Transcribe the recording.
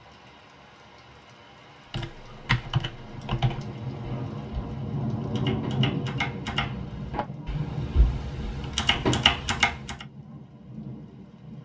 (no speech)